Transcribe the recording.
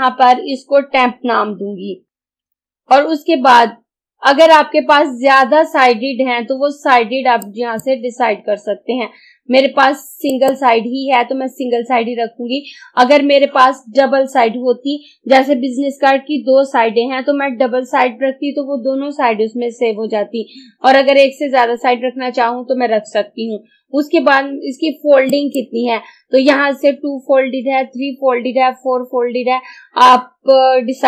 यहाँ पर इसको टेम्प नाम दूंगी। और उसके बाद अगर आपके पास ज्यादा साइडेड हैं तो वो साइडेड आप यहाँ से डिसाइड कर सकते हैं। मेरे पास सिंगल साइड ही है तो मैं सिंगल साइड ही रखूंगी। अगर मेरे पास डबल साइड होती, जैसे बिजनेस कार्ड की 2 साइडें हैं तो मैं डबल साइड रखती तो वो दोनों साइड उसमें सेव हो जाती। और अगर एक से ज्यादा साइड रखना चाहूँ तो मैं रख सकती हूँ। उसके बाद इसकी फोल्डिंग कितनी है, तो यहाँ से 2 फोल्डेड है, 3 फोल्डेड है, 4 फोल्डेड है, आप डिसाइड